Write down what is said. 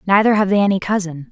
Neither have they any cousin.